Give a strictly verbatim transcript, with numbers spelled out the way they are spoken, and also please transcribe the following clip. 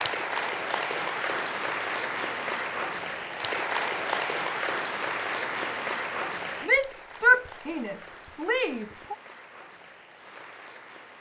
Mister Penis, please.